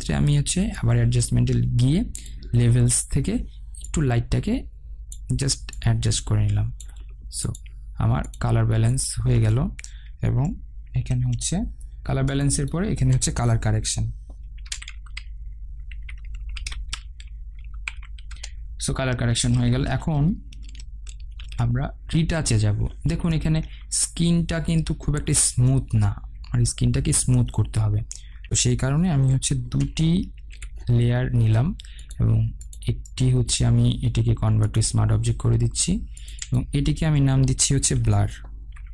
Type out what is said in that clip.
ক্ষেত্রে আমি হচ্ছে আবার অ্যাডজাস্টমেন্টে গিয়ে লেভেলস থেকে একটু লাইটটাকে জাস্ট অ্যাডজাস্ট করে নিলাম। সো আমার কালার ব্যালেন্স হয়ে গেল এবং এখানে হচ্ছে কালার ব্যালেন্সের পরে এখানে হচ্ছে colour correction. So colour correction হয়ে গেল। এখন আমরা রিটাচে যাব। দেখুন এখানে স্কিনটা কিন্তু খুব একটা স্মুথ না, আর স্কিনটাকে স্মুথ করতে হবে। তো সেই কারণে আমি হচ্ছে দুটি লেয়ার নিলাম এবং একটি হচ্ছে আমি এটিকে কনভার্ট টু স্মার্ট অবজেক্ট করে দিচ্ছি এবং এটিকে আমি নাম দিচ্ছি হচ্ছে ব্লার।